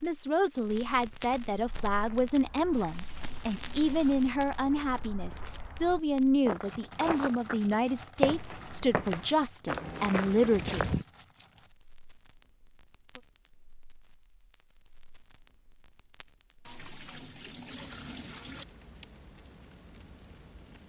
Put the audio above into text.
Miss Rosalie had said that a flag was an emblem, and even in her unhappiness Sylvia knew that the emblem of the United States stood for justice and liberty.